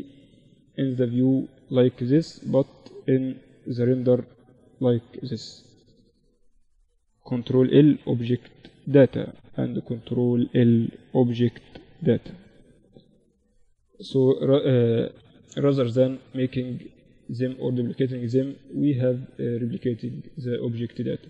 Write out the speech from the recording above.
in the view like this, but in the render like this. Control L object data and Control L object data. So rather than making them or duplicating them, we have replicating the object data.